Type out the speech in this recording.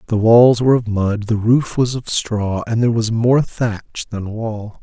The walls were of mud, the roof was of straw, and there was more thatch than wall.